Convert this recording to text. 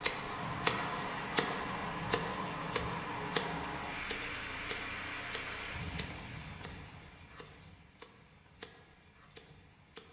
(no speech)